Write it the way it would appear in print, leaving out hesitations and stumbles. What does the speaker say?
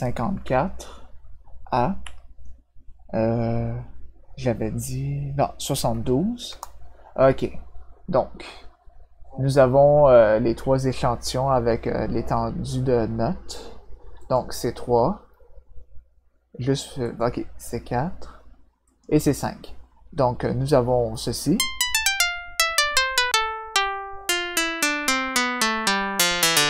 54 à... j'avais dit... Non, 72. Ok. Donc, nous avons les 3 échantillons avec l'étendue de notes. Donc, c'est 3. Juste... ok, c'est 4. Et c'est 5. Donc, nous avons ceci.